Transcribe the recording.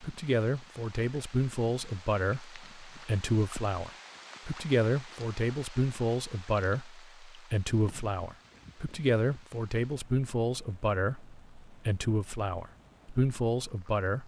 Cook together 4 tablespoonfuls of butter and 2 of flour. Cook together 4 tablespoonfuls of butter and 2 of flour. Cook together 4 tablespoonfuls of butter and 2 of flour. Spoonfuls of butter